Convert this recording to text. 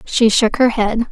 She shook her head.